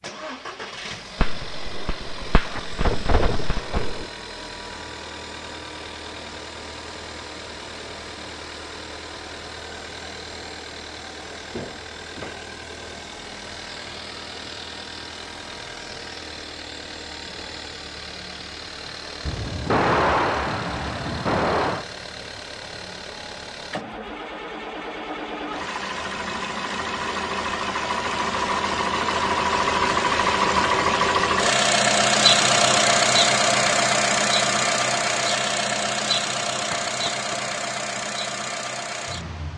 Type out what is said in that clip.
(no speech)